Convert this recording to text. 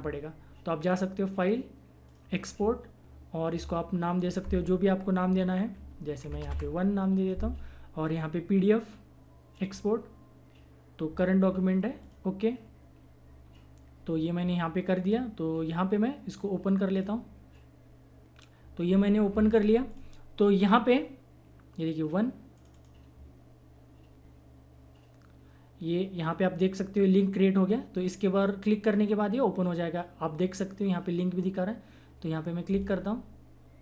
पड़ेगा। तो आप जा सकते हो फाइल, एक्सपोर्ट, और इसको आप नाम दे सकते हो जो भी आपको नाम देना है। जैसे मैं यहाँ पे 1 नाम दे देता हूँ, और यहाँ पे PDF एक्सपोर्ट, तो करंट डॉक्यूमेंट है, ओके। तो ये मैंने यहाँ पे कर दिया। तो यहाँ पे मैं इसको ओपन कर लेता हूँ। तो ये मैंने ओपन कर लिया। तो यहाँ पे ये देखिए 1, ये यहाँ पे आप देख सकते हो लिंक क्रिएट हो गया। तो इसके बाद क्लिक करने के बाद ये ओपन हो जाएगा। आप देख सकते हो यहाँ पे लिंक भी दिखा रहा है। तो यहाँ पे मैं क्लिक करता हूँ।